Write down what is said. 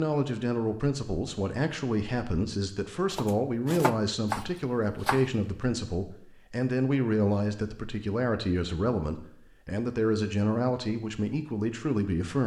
knowledge of general rule principles, what actually happens is that first of all we realize some particular application of the principle, and then we realize that the particularity is irrelevant, and that there is a generality which may equally truly be affirmed.